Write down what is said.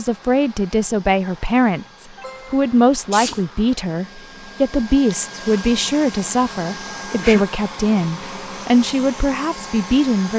was afraid to disobey her parents, who would most likely beat her, yet the beasts would be sure to suffer if they were kept in, and she would perhaps be beaten for